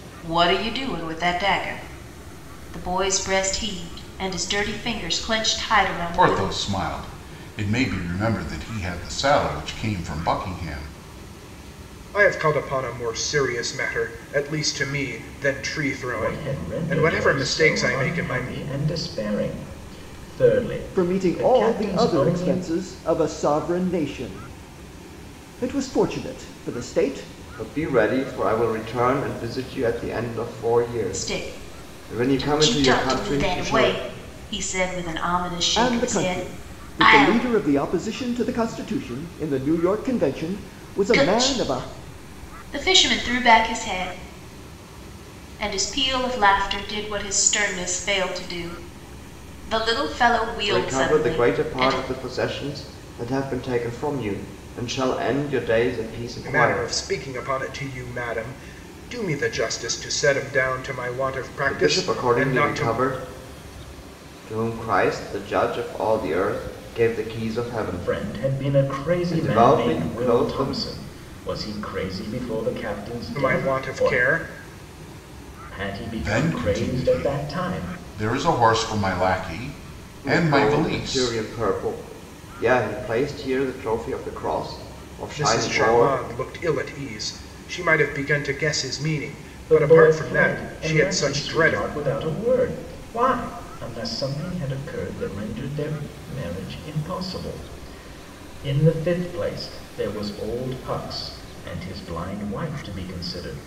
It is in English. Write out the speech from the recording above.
"What are you doing with that dagger?" The boy's breast heaved, and his dirty fingers clenched tight around the Porthos smiled. It may be remembered that he had the saddle which came from Buckingham. "I have called upon a more serious matter, at least to me, than tree-throwing, and whatever mistakes I make in my... and despairing. Thirdly, for meeting all the other expenses of a sovereign nation. It was fortunate for the state. But be ready, for I will return and visit you at the end of 4 years. Stick. And when you come into your country, that way," he said with an ominous shake of his head. With the leader of the opposition to the Constitution in the New York Convention was a man of a... The fisherman threw back his head, and his peal of laughter did what his sternness failed to do. The little fellow wheeled suddenly. Recover the greater part of the possessions that have been taken from you, and shall end your days in peace and quiet. A manner of speaking upon it to you, madam. Do me the justice to set him down to my want of practice. The bishop accordingly recovered, to whom Christ, the judge of all the earth, gave the keys of heaven. Friend had been a crazy man named Will Thompson. Was he crazy before the captain's death? My want of care? Had he become crazed at that time? There is a horse for my lackey, and my valise. Syrian purple. Yeah, he placed here the trophy of the cross, of shining Charmant looked ill at ease. She might have begun to guess his meaning, but apart from that, she had such dread of... without a word. Why? Unless something had occurred that rendered their marriage impossible. In the 5th place, there was old Hucks and his blind wife to be considered.